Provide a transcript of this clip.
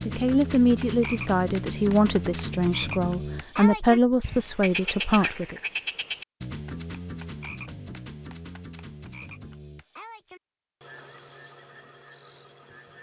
The Caliph immediately decided that he wanted this strange scroll, and the peddler was persuaded to part with it.